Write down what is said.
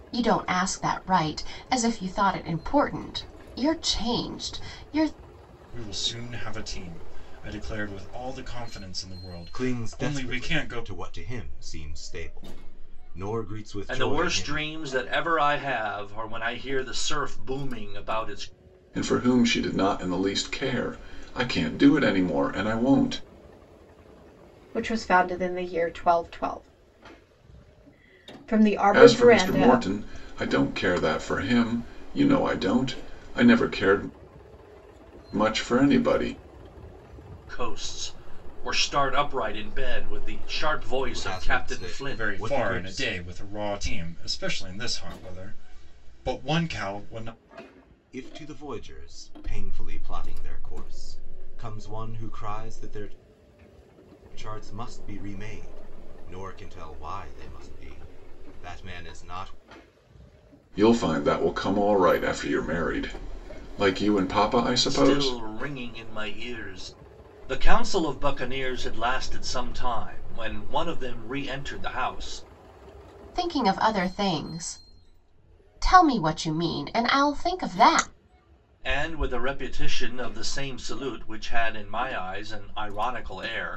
You don't ask that right, as if you thought it important. You're changed. We will soon have a team, I declared with all the confidence in the world. Clings only we can't go to what to him seems stable. Nor greets with joy. And the worst dreams that ever I have are when I hear the surf booming about its... And for whom she did not in the least care. I can't do it anymore, and I won't. Which was founded in the year 1212. From the arbor veranda... As for Mr. Morton, I don't care that for him. You know I don't. I never cared much for anybody. Coasts, or start upright in bed with the sharp voice of Captain Flint. Very far in a day with a raw team, especially in this hot weather. But one cow will not... If to the voyagers, painfully plotting their course, comes one who cries that their charts must be remade, nor can tell why they must be, that man is not... You'll find that will come all right after you're married. Like you and Papa, I suppose? Still ringing in my ears. The council of buccaneers had lasted some time, when one of them re-entered the house. Thinking of other things. Tell me what you mean, and I'll think of that. And with a repetition of the same salute, which had in my eyes an ironical air,